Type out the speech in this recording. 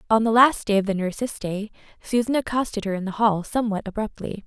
On the last day of the nurse's stay, Susan accosted her in the hall somewhat abruptly.